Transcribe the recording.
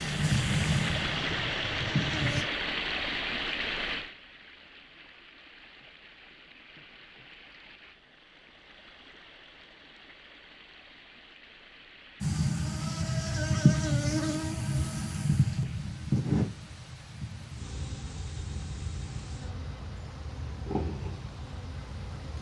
(no speech)